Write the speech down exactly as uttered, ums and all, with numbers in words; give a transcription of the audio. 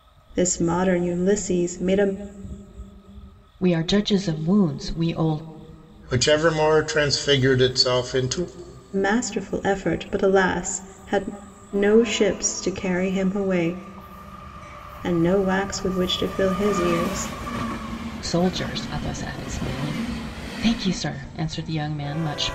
This modern Ulysses made a... We are judges of wounds, we old... Which evermore transfigured itself into... masterful effort, but alas, had no ships to carry him away, and no wax with which to fill his ears. Soldiers, Athos added, smiling. Thank you, sir, answered the young man, much